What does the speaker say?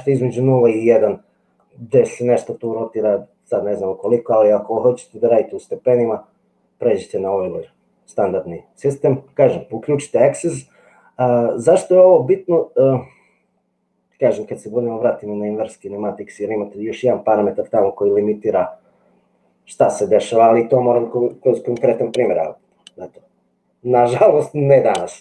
između 0 i 1 gde se nešto tu rotira, sad ne znam koliko, ali ako hoćete da radite u stepenima, pređite na Euler standardni sistem. Kažem, uključite Access. Zašto je ovo bitno? Kažem, kad se budemo vratimo na inverse kinematics, jer imate još jedan parametar tamo koji limitira šta se dešava, ali to moram kroz konkretan primjer. Nažalost, ne danas.